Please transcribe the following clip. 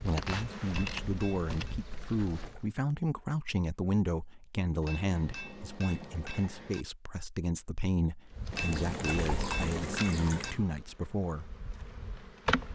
When at last we reached the door and peeped through, we found him crouching at the window, candle in hand, his one intense face pressed against the pane, exactly as I had seen him 2 nights before.